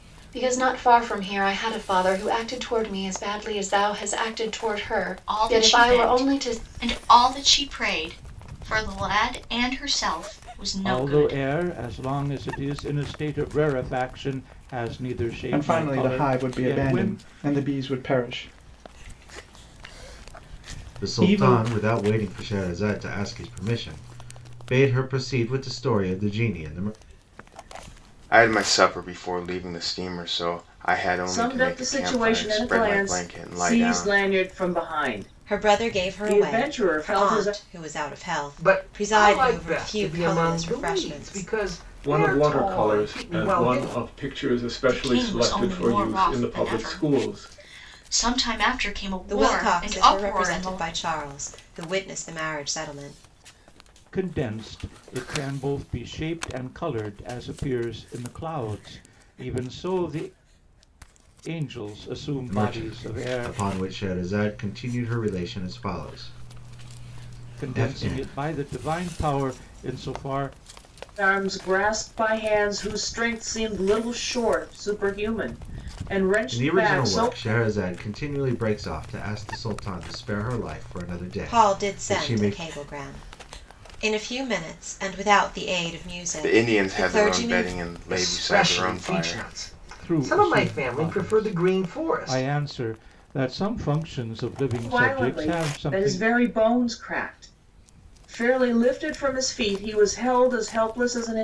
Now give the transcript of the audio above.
Because not far from here I had a father who acted toward me as badly as thou hast acted toward her. Yet if I were only to... And all that she prayed, for the lad and herself, was no good. Although air, as long as it is in a state of rarefaction, has neither shape nor color. And finally the hive would be abandoned, and the bees would perish. The Sultan, without waiting for Scheherazade to ask his permission, bade her proceed with the story of the genie and the... I had my supper before leaving the steamer, so I had only to make the situation in a glance. Seized Lanyard from behind. Her brother gave her away. The adventurer felt aunt, who was out of health, but presiding over a few colorless refreshments. Because one of watercolors and one of pictures especially selected for use in the public schools. Sometime after came a war, the Wilcoxes were represented by Charles, who witnessed the marriage settlement. Condensed, it can both be shaped and colored as appears in the clouds. Even so, the angels assume bodies of air. Upon which Scheherazade continued her relation as follows. Condensing it by the divine power insofar. Arms grasped by hands whose strength seemed little short superhuman, and wrenched back. In the original work, Scheherazade continually breaks off to ask the Sultan to spare her life for another day. Paul did send a cablegram. In a few minutes, and without the aid of music, the Indians had their own bedding and lay beside their own fire. Some of my family prefer the green forest. I answer that some functions of living subjects have something... that his very bones cracked. Fairly lifted from his feet, he was held as helpless as an